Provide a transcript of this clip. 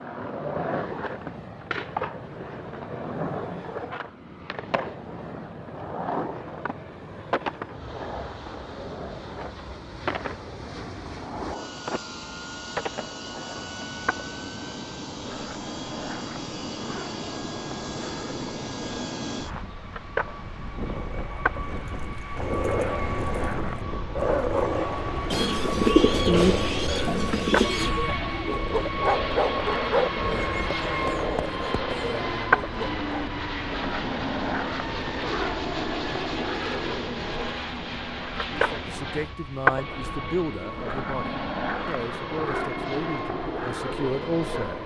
The subjective mind is the builder of the body, whereas all the steps leading to it are secured also.